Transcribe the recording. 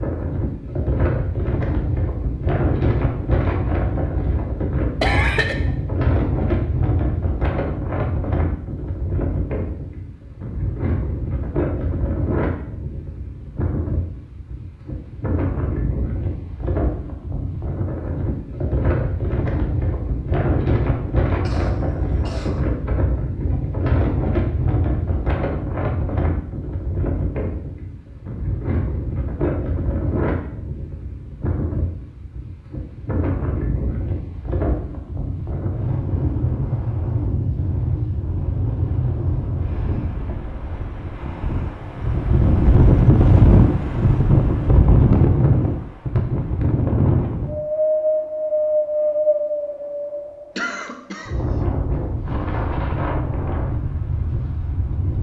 (no speech)